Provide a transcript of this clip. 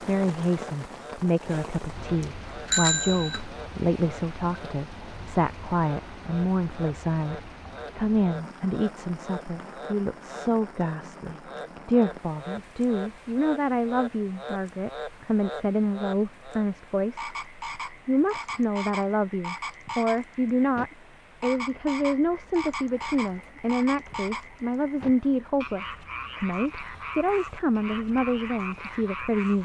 Mary hastened to make her a cup of tea, while Job, lately so talkative, sat quiet and mournfully silent. "Come in and eat some supper. You look so ghastly. Dear father, do." "You know that I love you, Margaret," Clement said in a low, earnest voice. "You must know that I love you, or if you do not, it is because there is no sympathy between us, and in that case, my love is indeed hopeless." Tonight, he had always come under his mother's wing to see the pretty niece.